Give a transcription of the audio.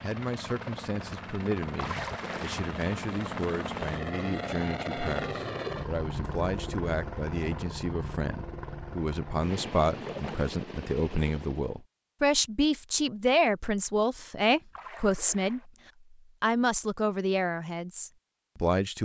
Had my circumstances permitted me, I should have answered these words by an immediate journey to Paris, but I was obliged to act by the agency of a friend, who was upon the spot and present at the opening of the will. "Fresh beef cheap there, Prince Wolf, eh?" quoth Smid. "I must look over the arrowheads." Obliged to